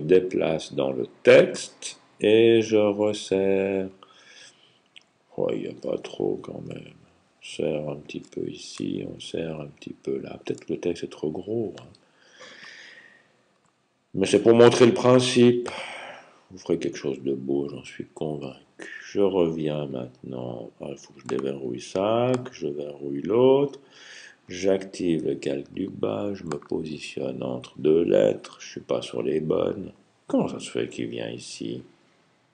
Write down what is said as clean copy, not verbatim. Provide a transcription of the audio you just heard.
déplace dans le texte et je resserre. Ouais, il n'y a pas trop quand même. On serre un petit peu ici, on serre un petit peu là. Peut-être que le texte est trop gros. Hein. Mais c'est pour montrer le principe. Vous ferez quelque chose de beau, j'en suis convaincu. Je reviens maintenant. Il faut que je déverrouille ça, que je verrouille l'autre. J'active le calque du bas, je me positionne entre deux lettres. Je ne suis pas sur les bonnes. Comment ça se fait qu'il vient ici ?